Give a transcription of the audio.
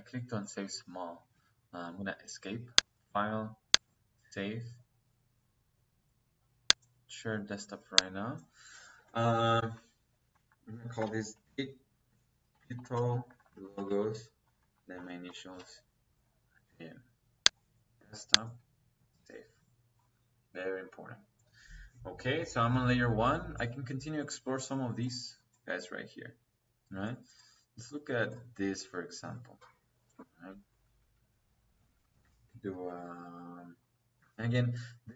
I clicked on Save Small. I'm gonna escape, File, Save, share desktop right now. I'm gonna call this Digital Logos, then my initials, and desktop, save. Very important. Okay, so I'm on layer 1. I can continue to explore some of these guys right here. Right? Let's look at this, for example. Right? Again,